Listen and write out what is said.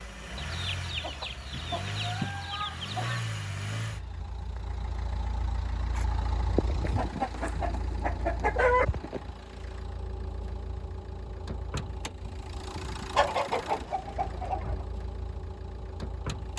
(no speech)